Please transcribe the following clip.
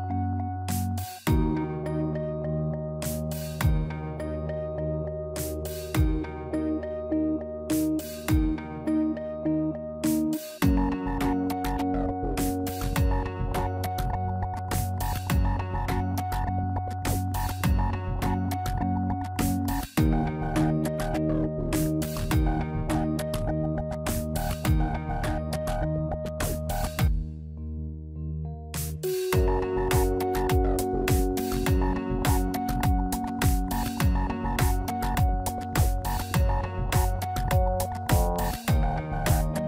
(no speech)